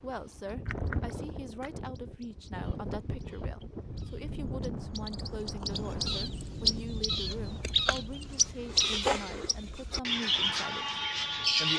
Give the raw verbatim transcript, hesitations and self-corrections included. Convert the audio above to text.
Well, sir, I see he's right out of reach now on that picture rail. So if you wouldn't mind closing the door, sir, when you leave the room, I'll bring his case in tonight and put some meat inside it. And the